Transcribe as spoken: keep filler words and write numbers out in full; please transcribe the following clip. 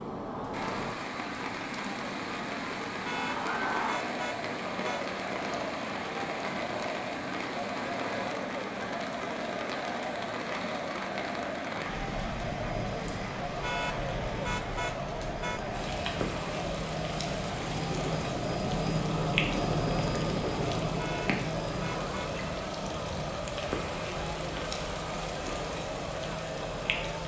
(no speech)